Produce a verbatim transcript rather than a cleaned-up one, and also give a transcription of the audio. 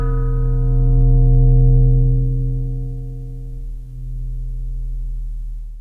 (no speech)